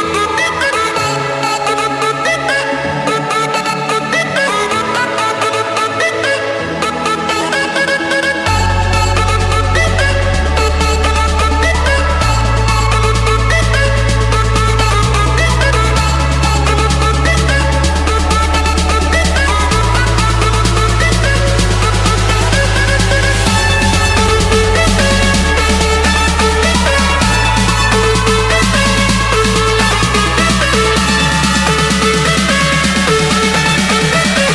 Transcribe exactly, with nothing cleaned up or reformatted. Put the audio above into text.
(no speech)